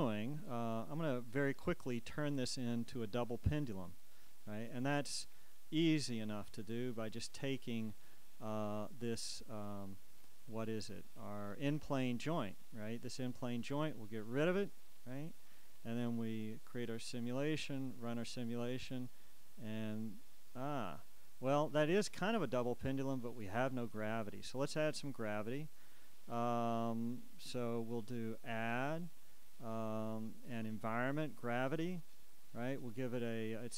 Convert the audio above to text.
I'm going to very quickly turn this into a double pendulum, right? And that's easy enough to do by just taking this, what is it? Our in-plane joint, right? This in-plane joint, we'll get rid of it, right? And then we create our simulation, run our simulation, and well, that is kind of a double pendulum, but we have no gravity. So let's add some gravity. So we'll do add an environment gravity, right? We'll give it a, it's